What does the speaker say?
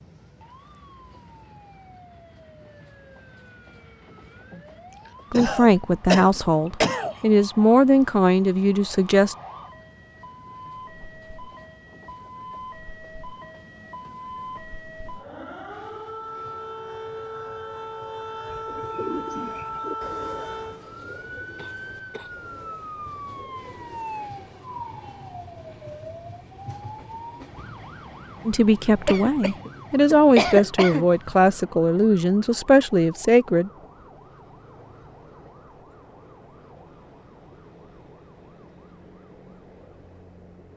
Be frank with the household. It is more than kind of you to suggest. To be kept away. It is always best to avoid classical illusions, especially if sacred.